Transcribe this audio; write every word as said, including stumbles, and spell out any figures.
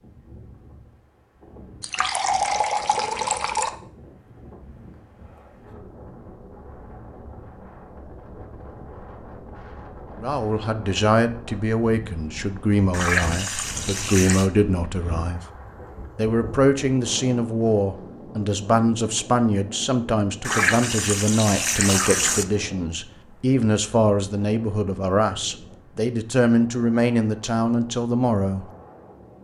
Raoul had desired to be awakened should Grimaud arrive, but Grimaud did not arrive. They were approaching the scene of war, and as bands of Spaniards sometimes took advantage of the night to make expeditions, even as far as the neighbourhood of Arras, they determined to remain in the town until the morrow.